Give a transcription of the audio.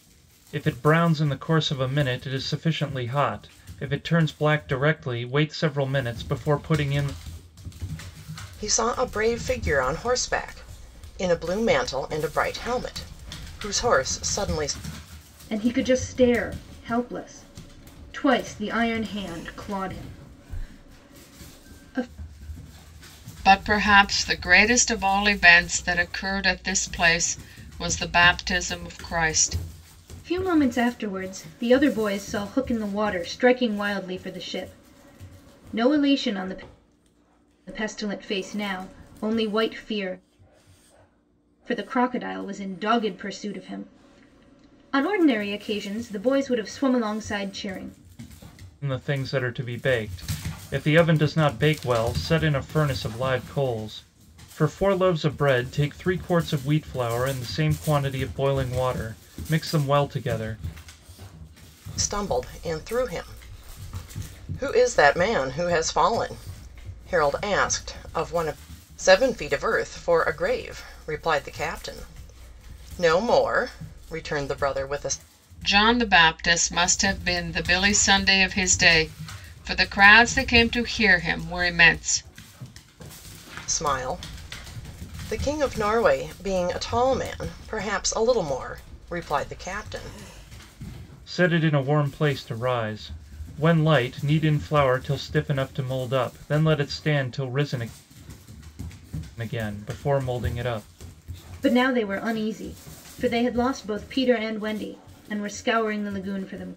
If it browns in the course of a minute, it is sufficiently hot. If it turns black directly, wait several minutes before putting in... He saw a brave figure on horseback, in a blue mantle and a bright helmet, whose horse suddenly... And he could just stare, helpless. Twice the iron hand clawed him. But perhaps the greatest of all events that occurred at this place was the baptism of Christ. A few moments afterwards, the other boys saw Hook in the water striking wildly for the ship. No elation on the pestilent face now, only white fear, for the crocodile was in dogged pursuit of him. On ordinary occasions, the boys would have swum alongside cheering. The things that are to be baked. If the oven does not bake well, set in a furnace of live coals. For 4 loaves of bread, take 3 quarts of wheat flour and the same quantity of boiling water. Mix them well together. Stumbled and threw him. Who is that man who has fallen? Harold asked of one of 7 feet of earth for a grave, replied the captain. No more, returned the brother with a... John the Baptist must have been the Billy Sunday of his day, for the crowds that came to hear him were immense. Smile. The King of Norway, being a tall man, perhaps a little more, replied the captain. Set it in a warm place to rise. When light, knead in flour till stiff enough to mold up, then let it stand till risen again, before molding it up. But now they were uneasy, for they had lost both Peter and Wendy, and were scouring the lagoon for them.